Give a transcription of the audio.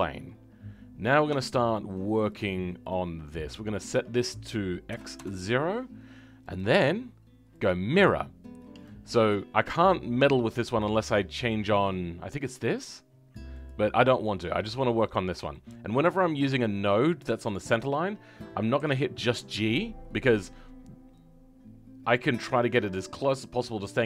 plane. Now we're going to start working on this. We're going to set this to X0 and then go mirror. So I can't meddle with this one unless I change on, I think it's this, but I don't want to. I just want to work on this one. And whenever I'm using a node that's on the center line, I'm not going to hit just G because I can try to get it as close as possible to staying